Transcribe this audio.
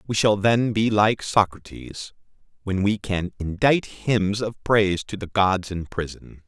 We shall then be like Socrates, when we can indite hymns of praise to the gods in prison.